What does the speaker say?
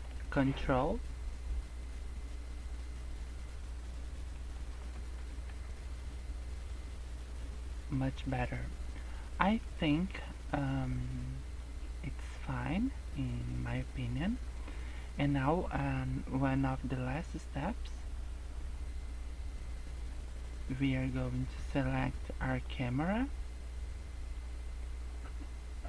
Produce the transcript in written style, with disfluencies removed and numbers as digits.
control, much better. I think it's fine in my opinion. And now one of the last steps, we are going to select our camera